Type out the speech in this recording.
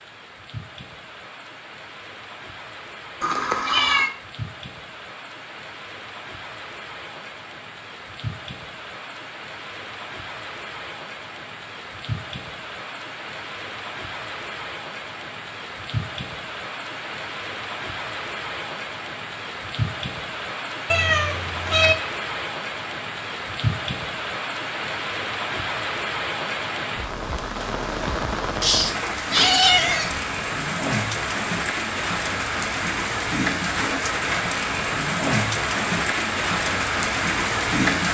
(no speech)